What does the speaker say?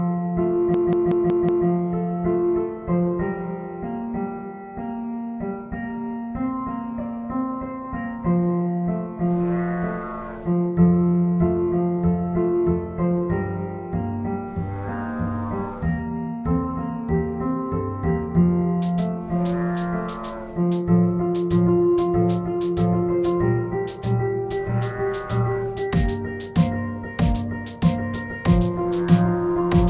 (no speech)